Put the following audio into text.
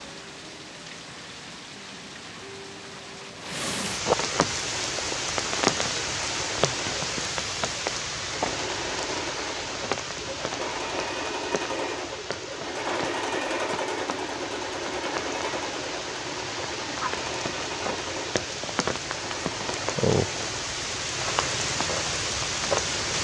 Oh.